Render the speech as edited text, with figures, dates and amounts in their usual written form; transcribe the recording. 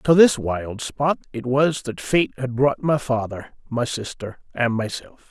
To this wild spot it was that fate had brought my father, my sister, and myself.